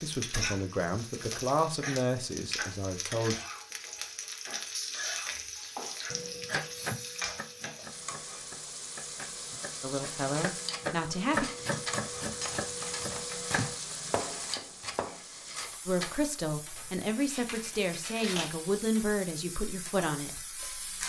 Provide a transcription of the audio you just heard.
This was put on the ground, but the class of nurses, as I've told a little fellow, not too happy. Were of crystal, and every separate stair sang like a woodland bird as you put your foot on it.